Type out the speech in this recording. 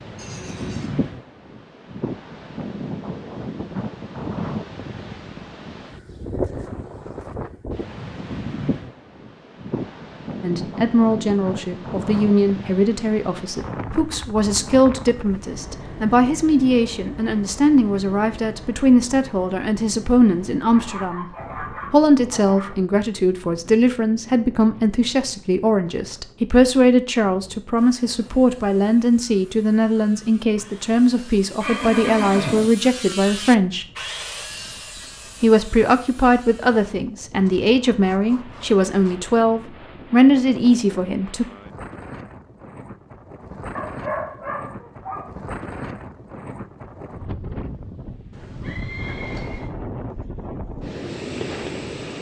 and Admiral Generalship of the Union hereditary officer. Fuchs was a skilled diplomatist, and by his mediation an understanding was arrived at between the stadtholder and his opponents in Amsterdam. Holland itself, in gratitude for its deliverance, had become enthusiastically Orangist. He persuaded Charles to promise his support by land and sea to the Netherlands in case the terms of peace offered by the Allies were rejected by the French. He was preoccupied with other things, and the age of marrying, she was only 12, rendered it easy for him to